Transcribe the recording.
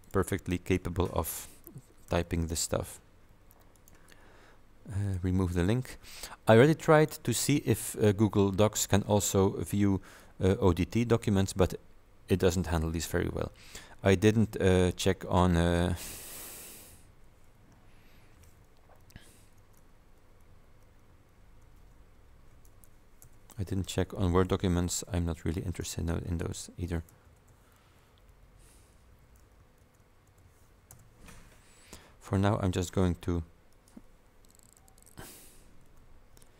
perfectly capable of typing this stuff. Remove the link. I already tried to see if Google Docs can also view ODT documents, but it doesn't handle these very well. I didn't check on Word documents. I'm not really interested in those either. For now, I'm just going to